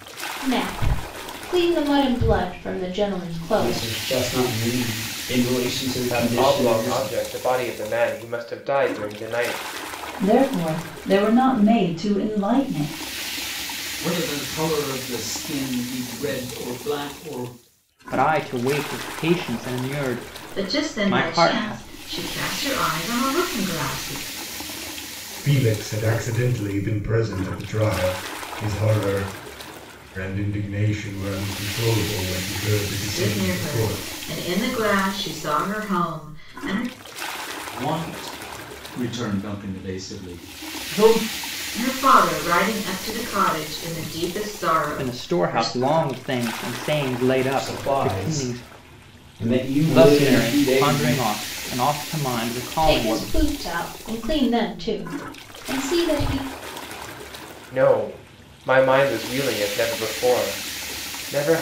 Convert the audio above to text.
Now, clean the mud and blood from the gentleman's clothes. This is just not me in relation to the condition. An oblong object, the body of the man who must have died during the night. Therefore, they were not made to enlighten it. Whether the color of the skin be red or black or... But I to wait with patience and inured. But just then by chance, she cast her eyes on her looking glasses. Felix had accidentally been present at the trial. His horror and indignation were uncontrollable when he heard the decision of the court. And in the glass she saw her home, and her... Want? Returned Duncan evasively. Whom? Her father riding up to the cottage in the deepest sorrow. In a storehouse long with things and sayings laid up. Supplies. And that you thus Mary, pondering off, and off to mind recalling... Take his boots out, and clean them too, and see that he... No, my mind was reeling as never before. Never